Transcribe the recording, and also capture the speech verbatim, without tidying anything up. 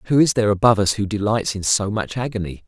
Who is there above us who delights in so much agony?